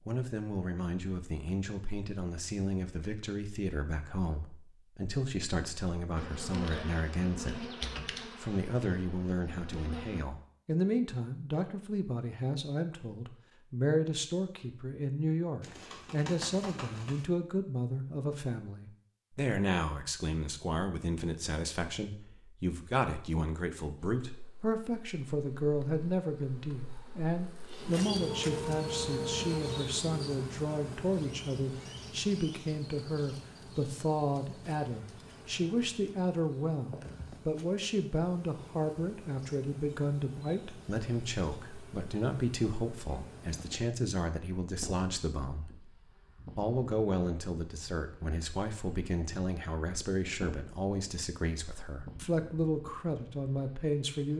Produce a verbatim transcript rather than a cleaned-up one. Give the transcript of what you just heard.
One of them will remind you of the angel painted on the ceiling of the Victory Theater back home, until she starts telling about her summer at Narragansett. From the other, you will learn how to inhale. In the meantime, Doctor Fleabody has, I'm told, married a storekeeper in New York, and has settled down into a good mother of a family. "There now," exclaimed the squire with infinite satisfaction. "You've got it, you ungrateful brute." Her affection for the girl had never been deep, and the moment she fancied she and her son were drawing toward each other, she became to her the thawed adder. She wished the adder well, but was she bound to harbor it after it had begun to bite? Let him choke, but do not be too hopeful, as the chances are that he will dislodge the bone. All will go well until the dessert, when his wife will begin telling how raspberry sherbet always disagrees with her. Reflect little credit on my pains for you,